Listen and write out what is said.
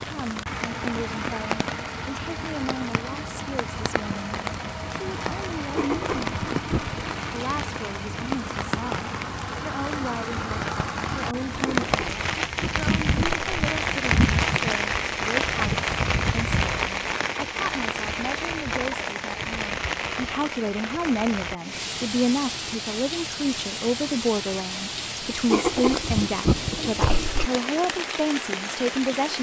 Come, my fingers and toes, and take me among the lost spirits this morning. She would only let me. The last word was only to the song. Her own livelihood, her own homestead, her own beautiful little city next door, great house, and so on. I caught myself measuring the ghosties I found, and calculating how many of them would be enough to take a living creature over the borderland between sleep and death, till the horrible fancy has taken possession